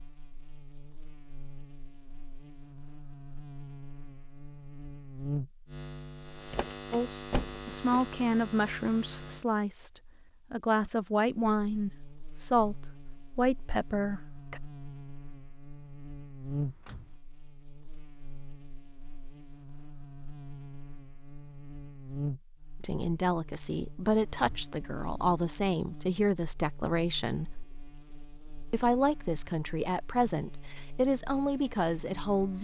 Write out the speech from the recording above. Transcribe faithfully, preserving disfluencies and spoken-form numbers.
A small can of mushrooms sliced, a glass of white wine, salt, white pepper, in delicacy, but it touched the girl all the same to hear this declaration. If I like this country at present, it is only because it holds